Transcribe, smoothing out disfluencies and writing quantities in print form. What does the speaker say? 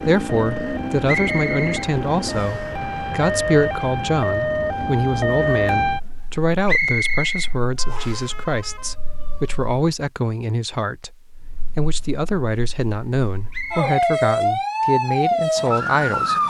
Therefore, that others might understand also, God's Spirit called John, when he was an old man, to write out those precious words of Jesus Christ's, which were always echoing in his heart, and which the other writers had not known, or had forgotten. He had made and sold idols,